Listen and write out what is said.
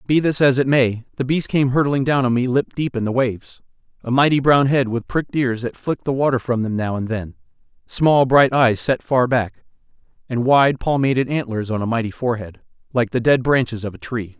Be this as it may, the beast came hurtling down on me lip deep in the waves. A mighty brown head with pricked ears that flicked the water from them now and then. Small bright eyes set far back, and wide palmated antlers on a mighty forehead, like the dead branches of a tree.